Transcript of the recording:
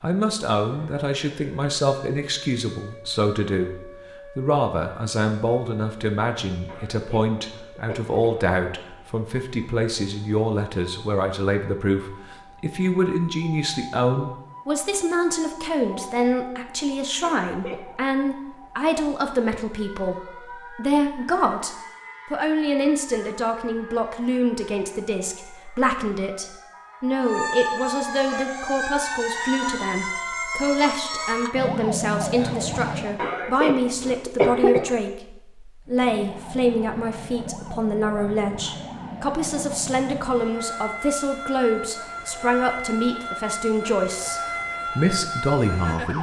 I must own that I should think myself inexcusable so to do, the rather as I am bold enough to imagine it a point out of all doubt from 50 places in your letters were I to labour the proof, if you would ingeniously own. Was this mountain of cones then actually a shrine, an idol of the metal people, their god? For only an instant the darkening block loomed against the disc, blackened it. No, it was as though the corpuscles flew to them, coalesced and built themselves into the structure. By me slipped the body of Drake, lay flaming at my feet upon the narrow ledge. Coppices of slender columns of thistled globes sprang up to meet the festooned joists. Miss Dolly Harvey